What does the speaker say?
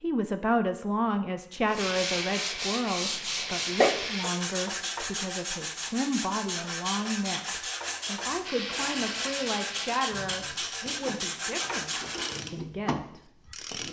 He was about as long as Chatterer the Red Squirrel, but looked longer because of his slim body and long neck. If I could climb a tree like Chatterer, it would be different. Forget it.